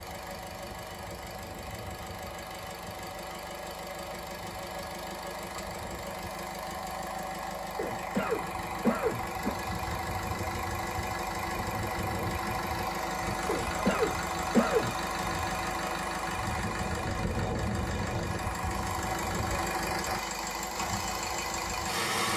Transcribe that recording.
(no speech)